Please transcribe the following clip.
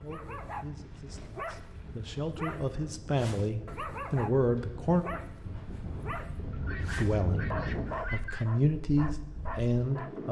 his existence, the shelter of his family, in a word, the corner dwelling of communities and